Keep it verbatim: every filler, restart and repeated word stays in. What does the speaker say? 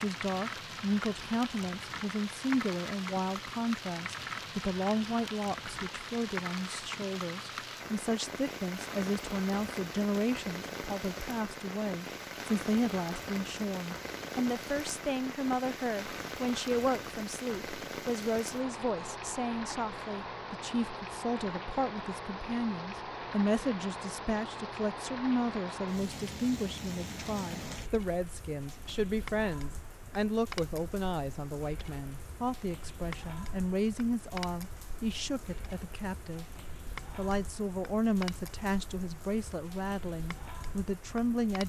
His dark, wrinkled countenance was in singular and wild contrast with the long white locks which floated on his shoulders, in such thickness as if to announce that generations had probably passed away since they had last been shorn. And the first thing her mother heard when she awoke from sleep was Rosalie's voice saying softly, "The chief consulted apart with his companions. A message is dispatched to collect certain mothers of the most distinguished men of the tribe. The redskins should be friends, and look with open eyes on the white men." Caught the expression, and raising his arm, he shook it at the captive. The light silver ornaments attached to his bracelet rattling with the trembling